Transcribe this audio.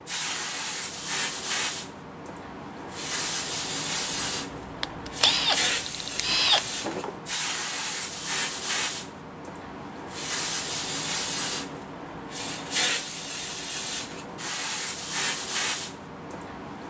(no speech)